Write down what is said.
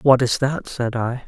"What is that?" said I.